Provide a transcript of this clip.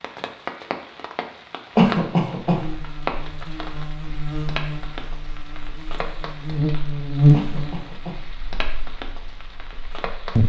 (no speech)